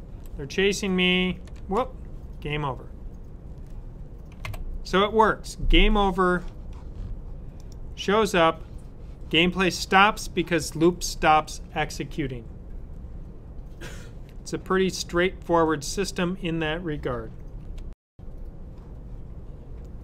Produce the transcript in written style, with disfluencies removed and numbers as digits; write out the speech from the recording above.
They're chasing me. Whoop. Game over. So it works. Game over. Shows up. Gameplay stops because loop stops executing. It's a pretty straightforward system in that regard.